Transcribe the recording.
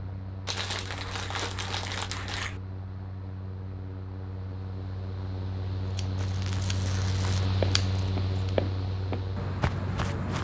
(no speech)